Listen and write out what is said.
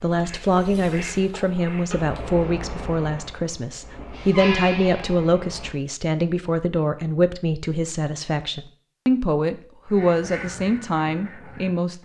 The last flogging I received from him was about 4 weeks before last Christmas. He then tied me up to a locust tree standing before the door and whipped me to his satisfaction. Poet, who was at the same time a most